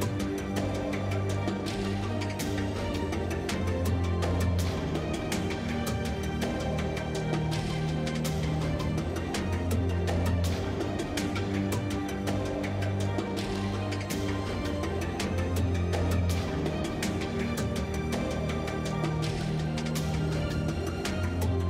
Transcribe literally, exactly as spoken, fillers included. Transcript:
(no speech)